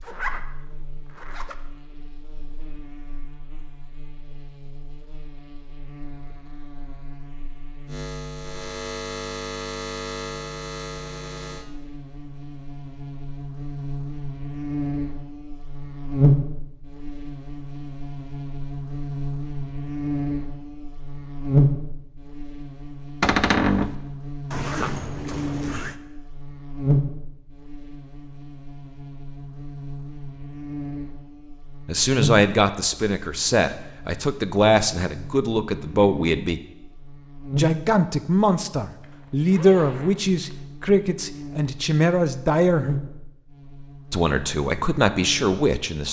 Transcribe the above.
As soon as I had got the spinnaker set, I took the glass and had a good look at the boat we had beat. Gigantic monster, leader of witches, crickets, and chimeras dire. One or two, I could not be sure which, in the